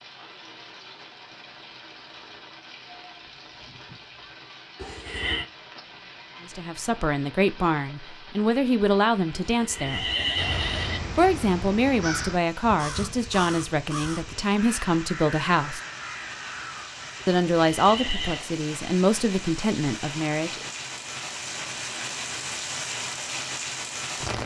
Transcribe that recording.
To have supper in the great barn, and whether he would allow them to dance there. For example, Mary wants to buy a car just as John is reckoning that the time has come to build a house. That underlies all the perplexities and most of the contentment of marriage